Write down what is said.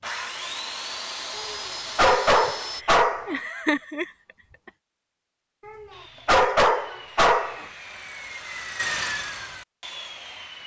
(no speech)